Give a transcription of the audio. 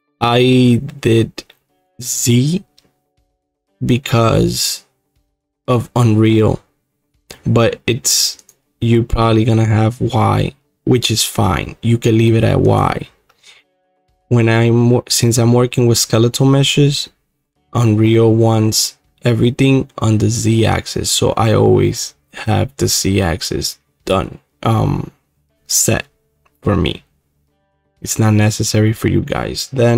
I did Z because of Unreal, but you're probably gonna have Y, which is fine. You can leave it at Y. Since I'm working with skeletal meshes, Unreal wants everything on the Z axis, so I always have the Z axis done, set for me. It's not necessary for you guys. Then